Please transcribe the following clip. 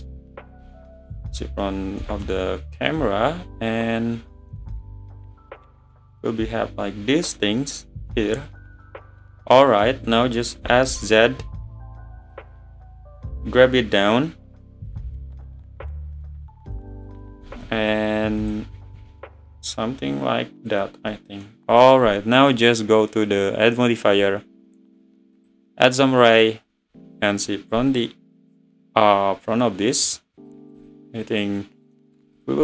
on of the camera, and we have like these things here. All right, now just as Z, grab it down and something like that, I think. All right, now just go to the add modifier, add some ray, and see from the front of this, I think